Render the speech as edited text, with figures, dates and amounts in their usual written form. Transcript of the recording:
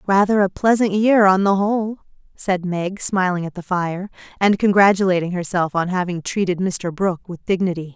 "Rather a pleasant year on the whole," said Meg, smiling at the fire, and congratulating herself on having treated Mr. Brooke with dignity.